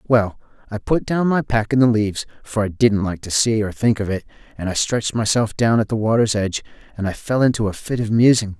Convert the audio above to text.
Well, I put down my pack in the leaves, for I didn't like to see or think of it, and I stretched myself down at the water's edge, and I fell into a fit of musing.